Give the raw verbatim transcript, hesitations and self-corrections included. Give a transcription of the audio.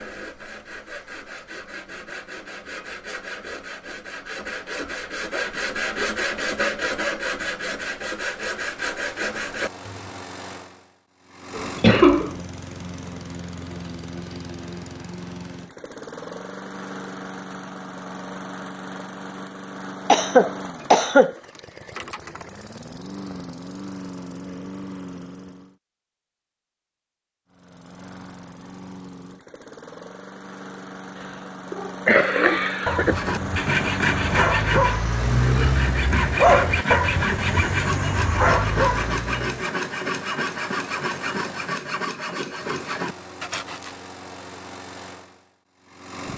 (no speech)